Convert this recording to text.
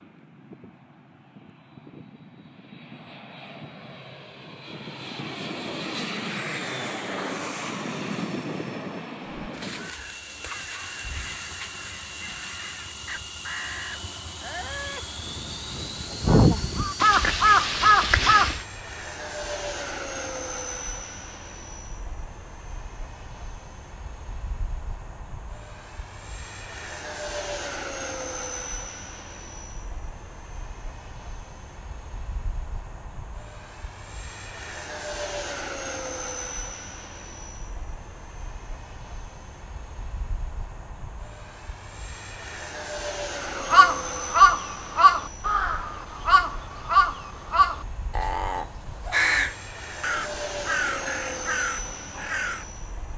(no speech)